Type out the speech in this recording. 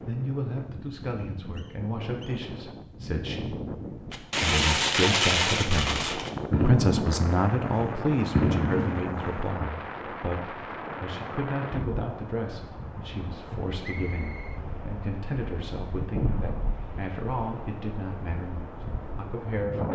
Then you will have to do scullion's work and wash up dishes, said she, and they went straight back to the palace. The princess was not at all pleased when she heard the maiden's reply, but as she could not do without the dress, she was forced to give in, and contented herself with thinking that, after all, it did not matter much. A lock of hair from